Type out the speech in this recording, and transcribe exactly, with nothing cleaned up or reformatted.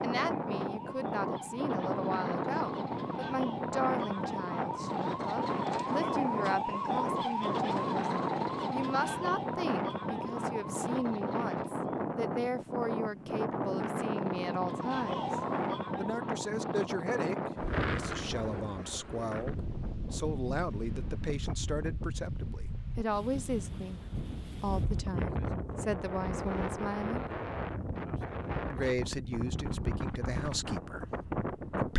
and that me you could not have seen a little while ago. But my darling child, she went on, lifting her up and clasping her to her bosom, you must not think, because you have seen me once, that therefore you are capable of seeing me at all times. The doctor says, does your head ache? Missus Schallibaum squalled, so loudly that the patient started perceptibly. It always is, Queen. All the time, said the wise woman, smiling. Graves had used in speaking to the housekeeper.